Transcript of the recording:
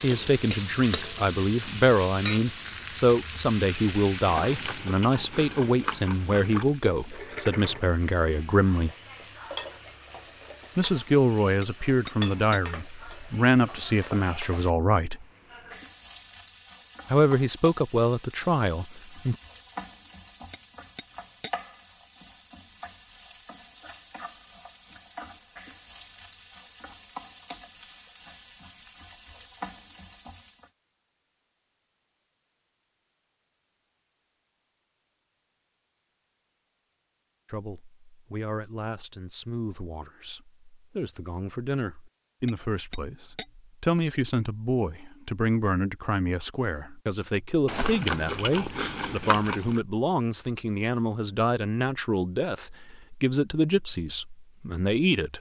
He has taken to drink, I believe. Beryl, I mean. So someday he will die, and a nice fate awaits him where he will go," said Miss Berengaria, grimly. Mrs. Gilroy, as appeared from the diary, ran up to see if the master was all right. However, he spoke up well at the trial, Trouble. We are at last in smooth waters. There's the gong for dinner. In the first place, tell me if you sent a boy to bring Bernard to Crimea Square. Because if they kill a pig in that way, the farmer to whom it belongs, thinking the animal has died a natural death, gives it to the gypsies, and they eat it.